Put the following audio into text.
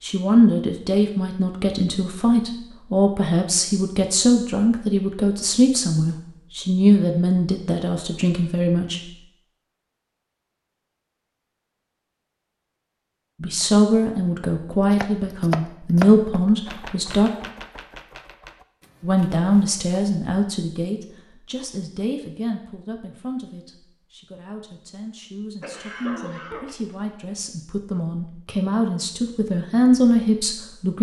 She wondered if Dave might not get into a fight, or perhaps he would get so drunk that he would go to sleep somewhere. She knew that men did that after drinking very much. Be sober and would go quietly back home. The mill pond was dark. Went down the stairs and out to the gate, just as Dave again pulled up in front of it. She got out her tan shoes and stockings and a pretty white dress and put them on, came out and stood with her hands on her hips, looking